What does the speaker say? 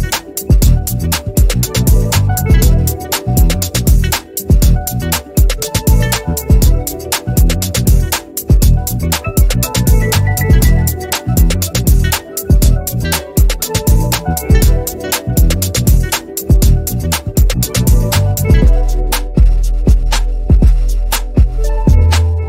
(no speech)